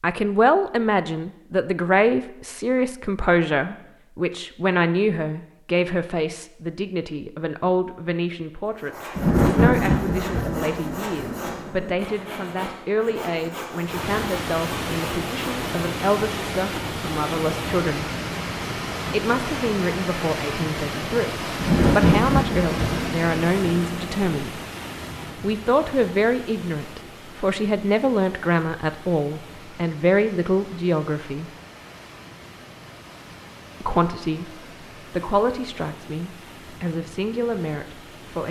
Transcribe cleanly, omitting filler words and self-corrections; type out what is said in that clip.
I can well imagine that the grave, serious composure, which, when I knew her, gave her face the dignity of an old Venetian portrait, was no acquisition of later years, but dated from that early age when she found herself in the position of an elder sister to motherless children. It must have been written before 1833, but how much earlier there are no means determined. We thought her very ignorant, for she had never learnt grammar at all, and very little geography. Quantity. The quality strikes me as of singular merit